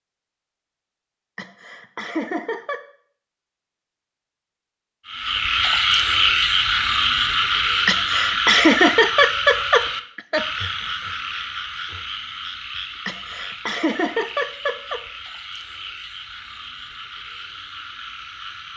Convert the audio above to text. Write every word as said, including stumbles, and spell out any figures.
(no speech)